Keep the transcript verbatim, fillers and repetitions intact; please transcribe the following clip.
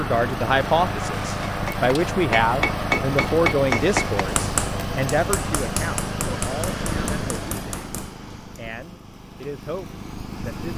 regard to the hypothesis, by which we have, in the foregoing discourse, endeavored to account for all experimental reasoning, and it is hoped that this